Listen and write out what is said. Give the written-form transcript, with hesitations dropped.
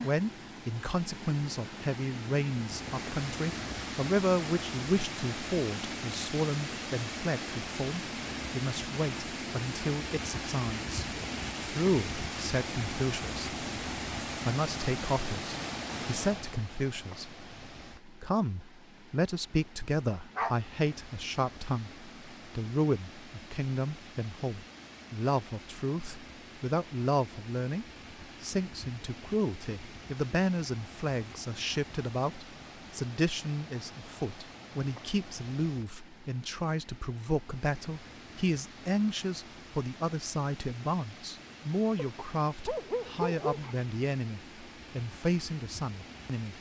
when, in consequence of heavy rains upcountry, a river which he wished to ford was swollen and fled to foam, he must wait until it subsides. "True," said Confucius. "I must take office," he said to Confucius. "Come, let us speak together. I hate a sharp tongue, the ruin of kingdom and home. Love of truth, without love of learning, sinks into cruelty. If the banners and flags are shifted about, sedition is afoot. When he keeps aloof and tries to provoke a battle, he is anxious for the other side to advance. Moor your craft higher up than the enemy, and facing the sun.